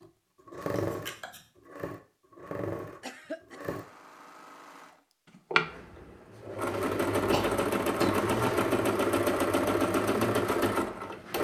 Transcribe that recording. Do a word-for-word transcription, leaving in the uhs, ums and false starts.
(no speech)